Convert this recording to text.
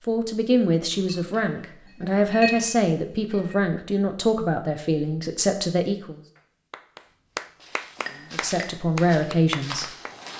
For, to begin with, she was of rank, and I have heard her say that people of rank do not talk about their feelings except to their equals, except upon rare occasions.